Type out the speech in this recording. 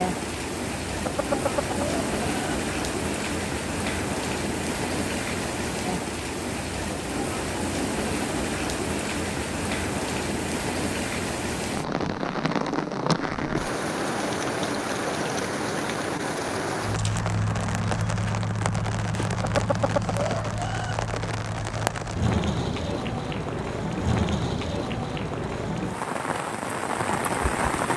(no speech)